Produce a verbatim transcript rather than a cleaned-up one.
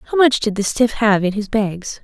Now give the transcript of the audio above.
How much did the stiff have in his bags?